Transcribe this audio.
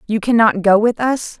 You cannot go with us?